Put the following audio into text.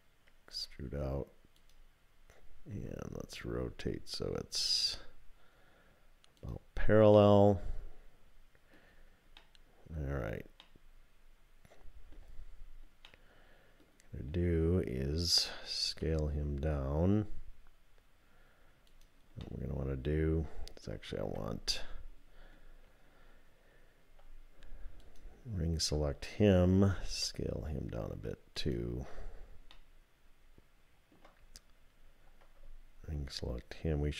Extrude out. And let's rotate so it's about parallel. All right. What I'm going to do is scale him down. What we're going to want to do is actually I want ring select him, scale him down a bit too. Ring select him. We